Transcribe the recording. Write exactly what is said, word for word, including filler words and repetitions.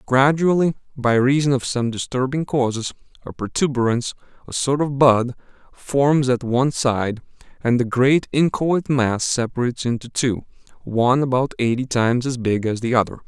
Gradually, by reason of some disturbing causes, a protuberance, a sort of bud, forms at one side, and the great inchoate mass separates into two, one about eighty times as big as the other.